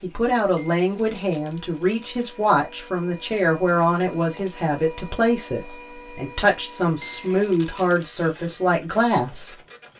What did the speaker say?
He put out a languid hand to reach his watch from the chair whereon it was his habit to place it, and touched some smooth, hard surface like glass.